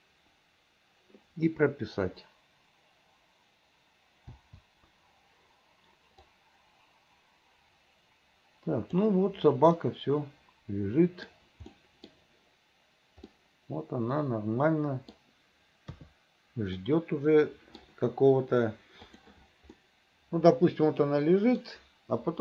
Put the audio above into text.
и прописать. Так, ну вот собака все лежит. Вот она нормально ждет уже какого-то. Ну, допустим, вот она лежит, а потом